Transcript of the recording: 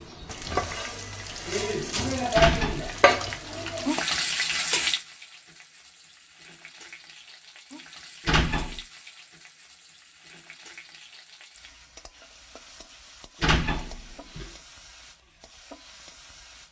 (no speech)